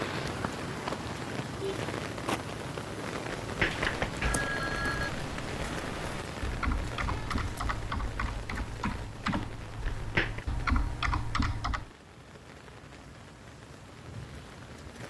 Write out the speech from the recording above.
(no speech)